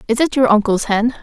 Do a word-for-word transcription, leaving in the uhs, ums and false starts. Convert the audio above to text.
Is it your uncle's hen?